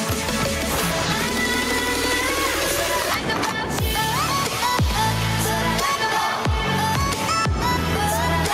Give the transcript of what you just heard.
(no speech)